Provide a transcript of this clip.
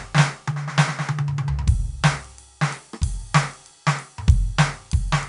(no speech)